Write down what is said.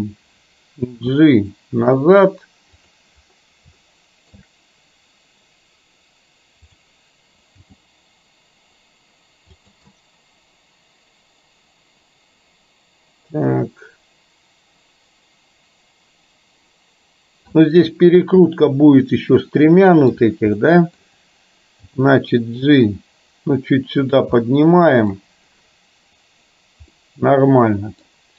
G назад. Так. Ну, здесь перекрутка будет еще стремян вот этих, да? Значит, G, ну, чуть сюда поднимаем. Нормально.